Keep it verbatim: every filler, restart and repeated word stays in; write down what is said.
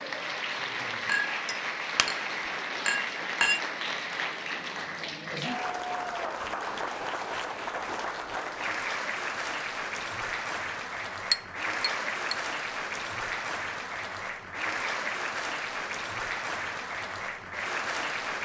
(no speech)